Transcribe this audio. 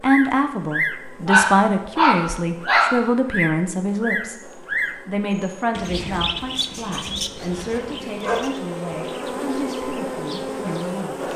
and affable, despite a curiously shriveled appearance of his lips. They made the front of his mouth quite flat and served to take attention away from his pitiful inner life.